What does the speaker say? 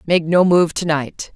Make no move tonight.